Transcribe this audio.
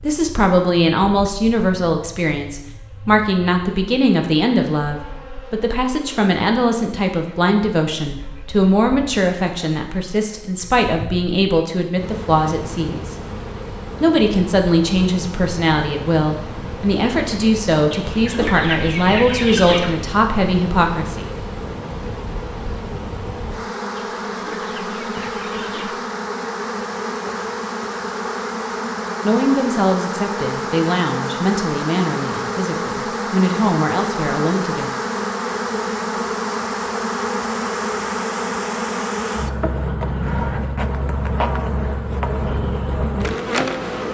This is probably an almost universal experience, marking not the beginning of the end of love, but the passage from an adolescent type of blind devotion to a more mature affection that persists in spite of being able to admit the flaws it sees. Nobody can suddenly change his personality at will, and the effort to do so to please the partner is liable to result in a top-heavy hypocrisy. Knowing themselves accepted, they lounge, mentally, mannerly, and physically, when at home or elsewhere alone together.